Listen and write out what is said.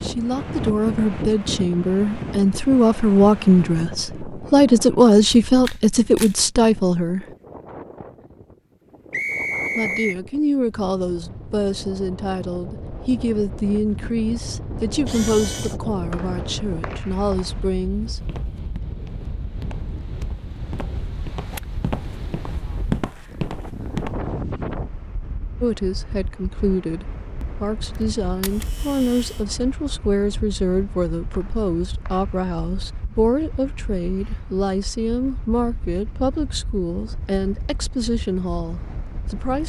She locked the door of her bedchamber and threw off her walking dress. Light as it was, she felt as if it would stifle her. My dear, can you recall those verses entitled, "He giveth the increase," that you composed for the choir of our church in Holly Springs? Otis had concluded. Parks designed, corners of central squares reserved for the proposed opera house, Board of Trade, Lyceum, Market, Public Schools, and Exposition Hall. The price